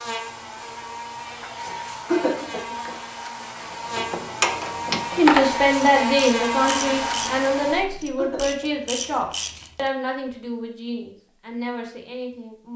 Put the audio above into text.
Him to spend that day in the country, and on the next he would purchase the shop. He would have nothing to do with genies, and never say anything